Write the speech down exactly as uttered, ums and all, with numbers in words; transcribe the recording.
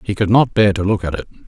He could not bear to look at it.